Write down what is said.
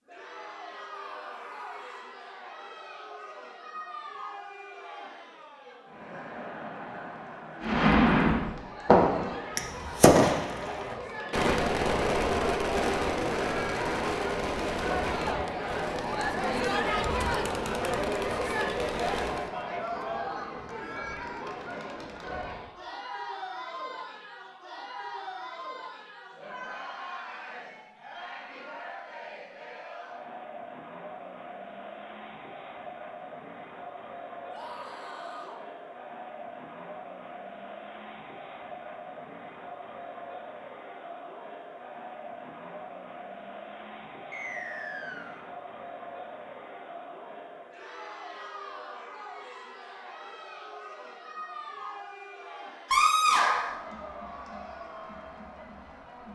(no speech)